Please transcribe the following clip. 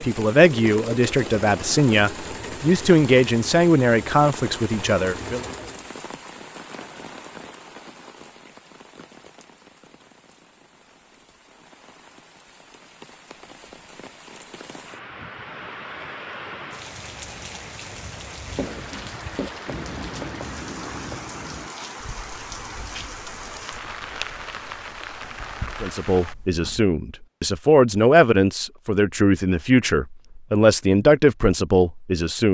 People of Egu, a district of Abyssinia, used to engage in sanguinary conflicts with each other. Principle is assumed. This affords no evidence for their truth in the future, unless the inductive principle is assumed.